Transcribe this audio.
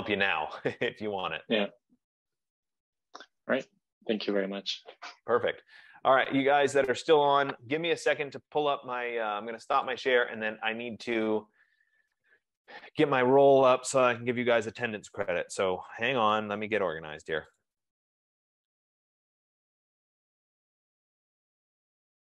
you now if you want it. Yeah. All right. Thank you very much. Perfect. All right, you guys that are still on, give me a second to pull up my, I'm going to stop my share, and then I need to get my roll up so I can give you guys attendance credit. So hang on, let me get organized here.